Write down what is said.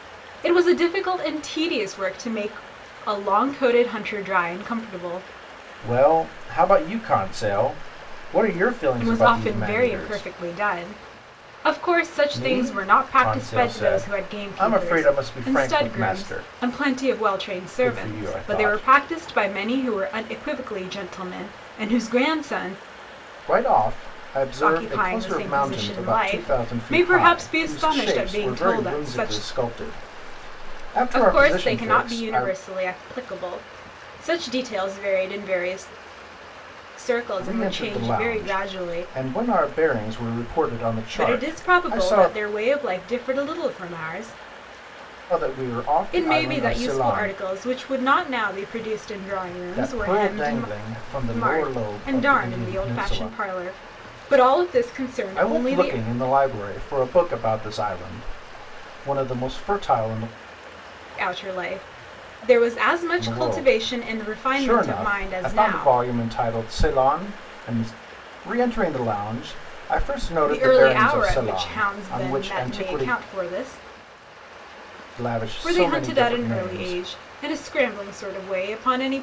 It was a difficult and tedious work to make a long-coated hunter dry and comfortable. Well, how about you, Conseil? What are your feelings about these man-eaters? It was often very imperfectly done. Of course, such things were not practice-fed to those who had gamekeepers, I'm afraid I must be frank with Master, and plenty of well-trained servants, but they were practiced by many who were unequivocally gentlemen, and whose grandson, right off, I observed a cluster of mountains about 2,000 feet may perhaps be astonished at being told that such sculpted. Of course, they cannot be universally applicable. Such details varied in various circles and would change very gradually. And when our bearings were reported on the chart, but it is probable that their way of life differed a little from ours. It may be that useful articles which would not now be produced in drawing rooms were hemmed, marked, and darned in the old-fashioned parlor. But all of this concerned only the... I went looking in the library for a book about this island, one of the most fertile in the outer life. There was as much cultivation and refinement of mind as now. I found a volume entitled Ceylon, and re-entering the lounge, I first noted the bearings of Ceylon, on which antiquity account for this. Lavished where they hunted at an early age, in a scrambling sort of way, upon any